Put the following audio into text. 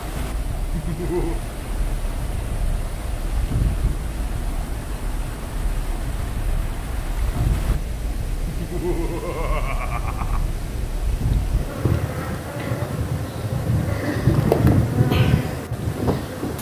(no speech)